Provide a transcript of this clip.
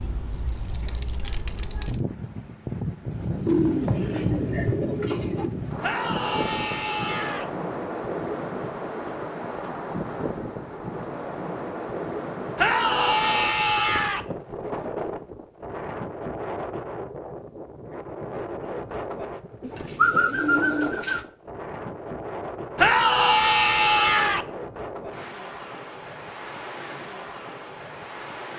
(no speech)